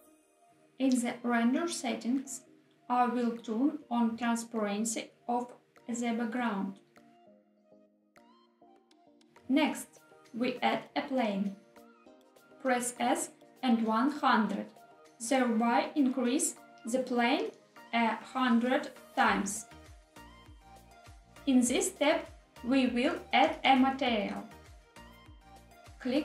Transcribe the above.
In the render settings, I will turn on transparency of the background. Next, we add a plane. Press S and 100, thereby increase the plane 100 times. In this step, we will add a material.